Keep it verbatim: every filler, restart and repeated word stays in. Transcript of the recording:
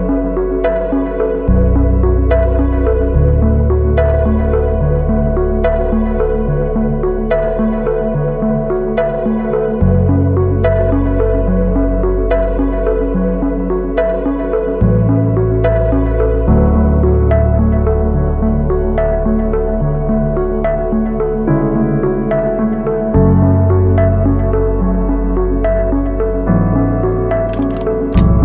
(no speech)